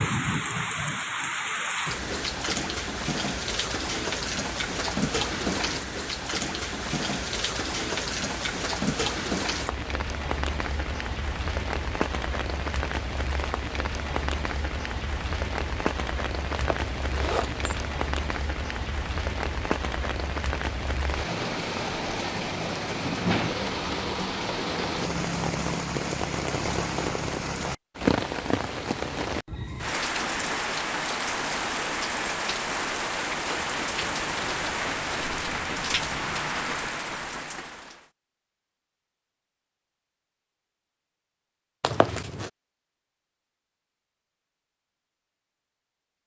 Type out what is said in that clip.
(no speech)